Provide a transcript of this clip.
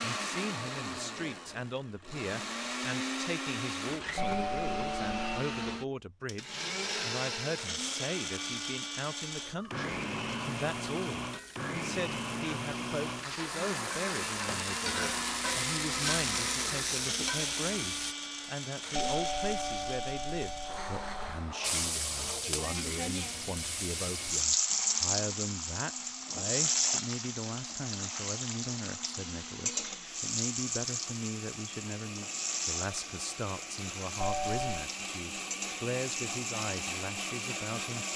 You've seen him in the streets and on the pier, and taking his walks on the walls and over the border bridge, and I've heard him say that he'd been out in the country, and that's all. He said he had folk of his own buried in the neighbourhood, and he was minded to take a look at their graves, and at the old places where they'd lived. But can she do under any quantity of opium? Higher than that, eh? It may be the last time we shall ever meet on Earth, said Nicholas. It may be better for me that we should never meet. Velasquez starts into a half-risen attitude, glares with his eyes lashes about him